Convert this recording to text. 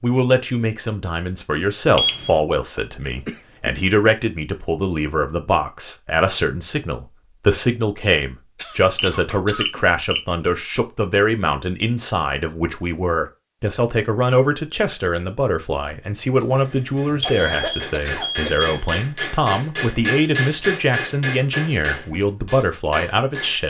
"We will let you make some diamonds for yourself," Falwell said to me, and he directed me to pull the lever of the box at a certain signal. The signal came just as a terrific crash of thunder shook the very mountain inside of which we were. "Guess I'll take a run over to Chester and the Butterfly and see what one of the jewelers there has to say." His aeroplane, Tom, with the aid of Mr. Jackson the engineer, wheeled the Butterfly out of its shed